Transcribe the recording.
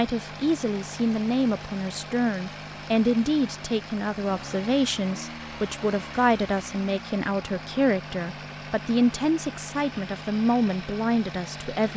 might have easily seen the name upon her stern, and indeed taken other observations, which would have guided us in making out her character, but the intense excitement of the moment blinded us to everything.